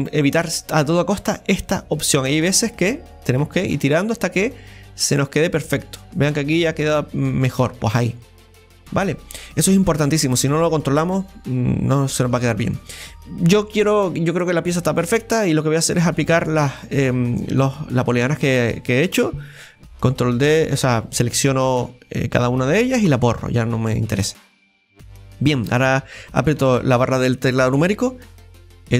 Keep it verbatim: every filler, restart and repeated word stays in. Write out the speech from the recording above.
evitar a toda costa esta opción. Hay veces que tenemos que ir tirando hasta que se nos quede perfecto. Vean que aquí ya queda mejor, pues ahí. Vale, eso es importantísimo. Si no lo controlamos, no se nos va a quedar bien. Yo quiero, yo creo que la pieza está perfecta y lo que voy a hacer es aplicar las, eh, los, las poliganas que, que he hecho. Control D, o sea, selecciono eh, cada una de ellas y la borro, ya no me interesa. Bien, ahora aprieto la barra del teclado numérico,